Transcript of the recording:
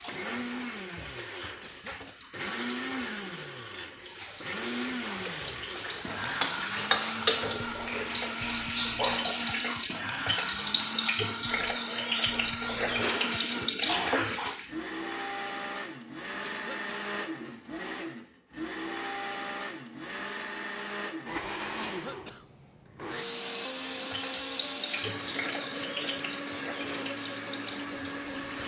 (no speech)